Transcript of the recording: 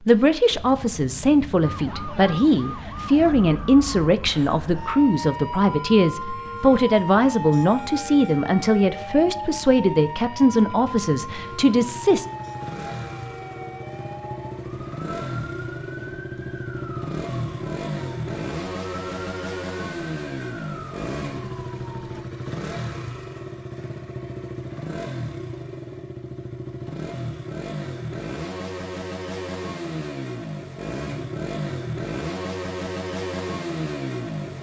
The British officers sent for Lafitte, but he, fearing an insurrection of the crews of the privateers, thought it advisable not to see them until he had first persuaded their captains and officers to desist.